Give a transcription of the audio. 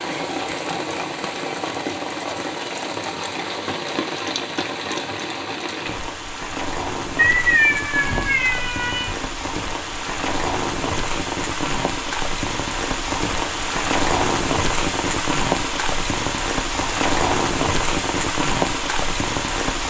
(no speech)